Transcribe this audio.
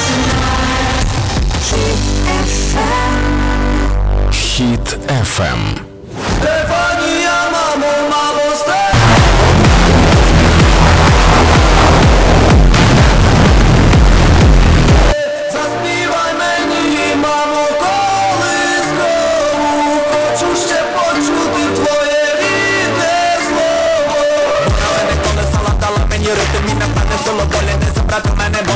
Хит FM.